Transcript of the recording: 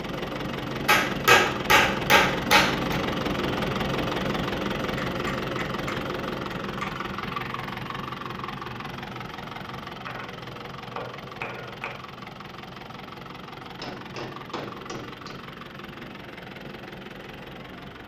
(no speech)